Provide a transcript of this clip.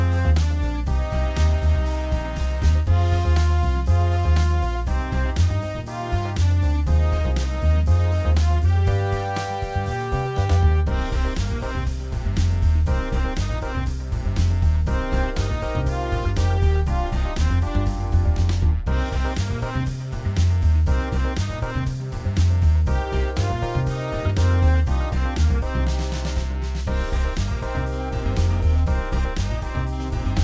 (no speech)